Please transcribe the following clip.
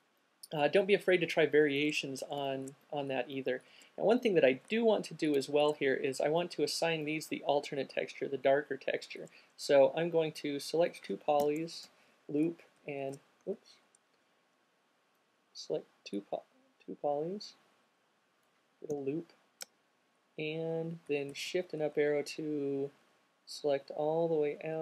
don't be afraid to try variations on that either. Now one thing that I do want to do as well here is I want to assign these the alternate texture, the darker texture. So I'm going to select 2 polys, loop, and select two polys, hit a loop, and then shift and up arrow to select all the way out.